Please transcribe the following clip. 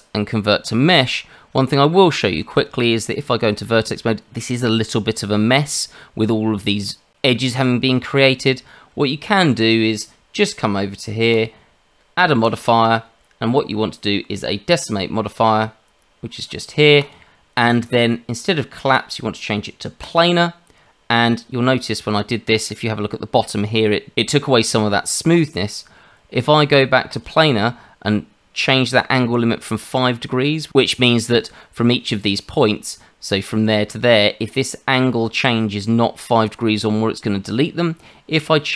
and convert to mesh, one thing I will show you quickly is that if I go into vertex mode, this is a little bit of a mess with all of these edges having been created. What you can do is just come over to here, add a modifier, and what you want to do is a decimate modifier, which is just here, and then instead of collapse, you want to change it to planar. And you'll notice when I did this, if you have a look at the bottom here, it took away some of that smoothness. If I go back to planar and change that angle limit from 5 degrees, which means that from each of these points, so from there to there, if this angle change is not 5 degrees or more, it's going to delete them. If I